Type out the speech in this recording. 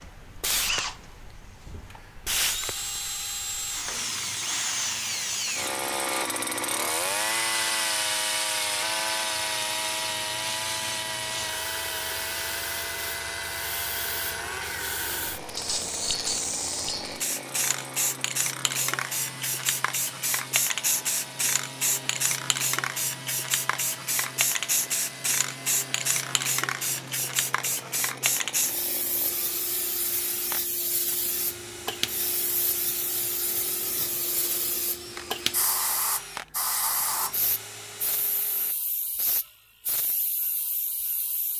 (no speech)